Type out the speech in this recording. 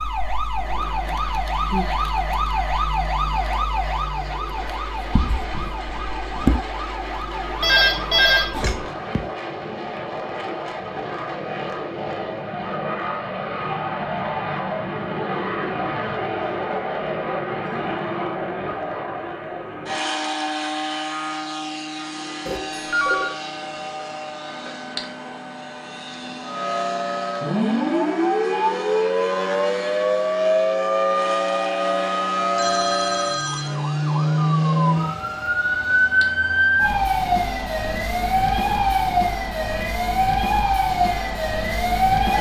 (no speech)